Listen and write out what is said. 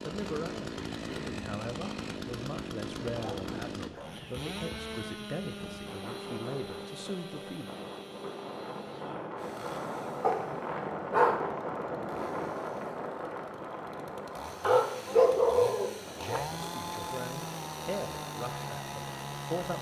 The liberation, however, was much less rare and admirable than the exquisite delicacy in which he laboured to soothe the fever. Air rushed at them, caught up